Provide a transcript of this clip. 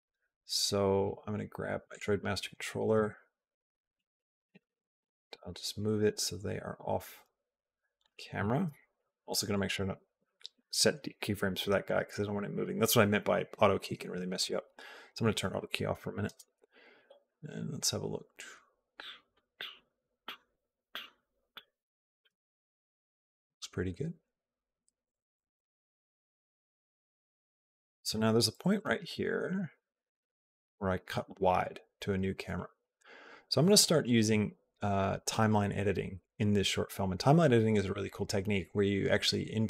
So I'm going to grab my Droid Master Controller. I'll just move it so they are off camera. Also going to make sure not set keyframes for that guy because I don't want it moving. That's what I meant by auto key can really mess you up. So I'm going to turn auto key off for a minute. And let's have a look. Looks pretty good. So now there's a point right here where I cut wide to a new camera. So I'm going to start using timeline editing in this short film. And timeline editing is a really cool technique where you actually